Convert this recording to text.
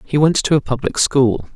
He went to a public school.